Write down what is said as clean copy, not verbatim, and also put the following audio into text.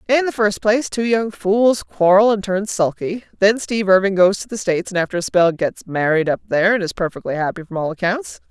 In the first place, two young fools quarrel and turn sulky. Then Steve Irving goes to the States and after a spell gets married up there and is perfectly happy from all accounts.